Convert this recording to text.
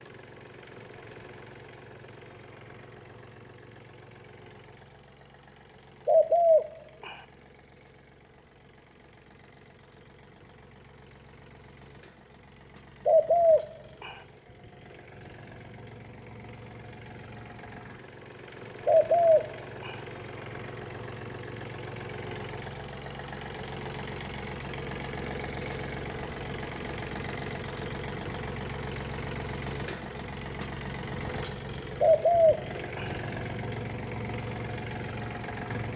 (no speech)